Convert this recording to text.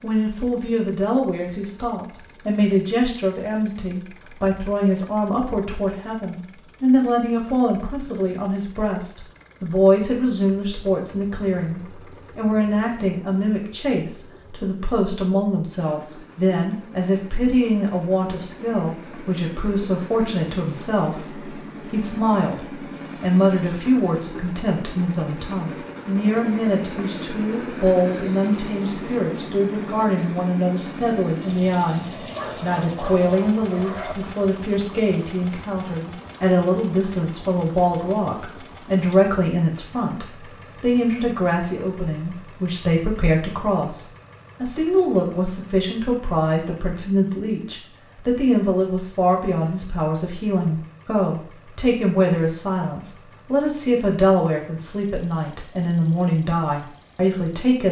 when in full view of the Delawares he stopped, and made a gesture of amity by throwing his arm upward toward heaven, and then letting it fall impressively on his breast. The boys had resumed their sports in the clearing, and were enacting a mimic chase to the post among themselves. Then, as if pitying a want of skill which had proved so fortunate to himself, he smiled, and muttered a few words of contempt in his own tongue. Near men whose true, bold, and untamed spirits stood regarding one another steadily in the eye, neither quailing in the least before the fierce gaze he encountered at a little distance from a bald rock, and directly in its front, they entered a grassy opening, which they prepared to cross. A single look was sufficient to apprise the pretended leech that the invalid was far beyond his powers of healing. "Go, take him where there is silence. Let us see if a Delaware can sleep at night, and in the morning die." "Wisely taken!"